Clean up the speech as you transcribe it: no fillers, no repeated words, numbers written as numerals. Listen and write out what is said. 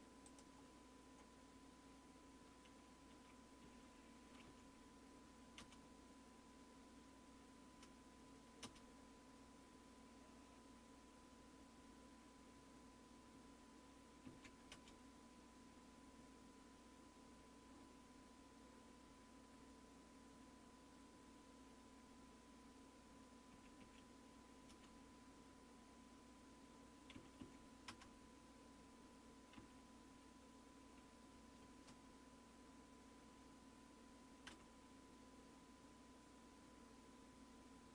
(no speech)